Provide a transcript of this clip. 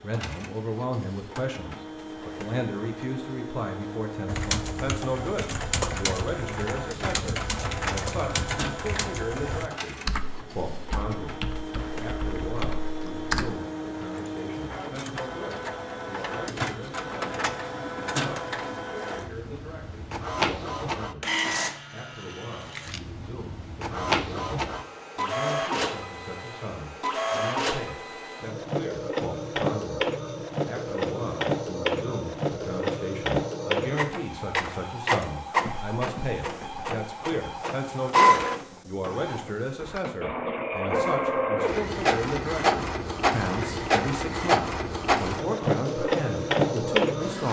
Redholm overwhelmed him with questions, but Philander refused to reply before 10 o'clock. That's no good. You are registered as a censor. As such, you figure in this record. Well, Congress, after a while, you will conversation. That's no good. You are registered as a censor. Figure in this record. After a while, you will That's clear. I must pay it. That's clear. That's no good. You are registered as assessor, and as such, you still figure in the directory. Pounds every 6 months. 24 pounds per annum, with 2 installments.